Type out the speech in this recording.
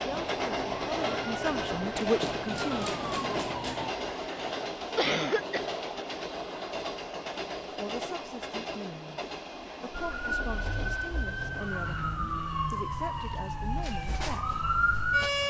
The ultimate product consumption to which the consumer or the subsistence minimum. A prompt response to the stimulus, on the other hand, is accepted as the normal step.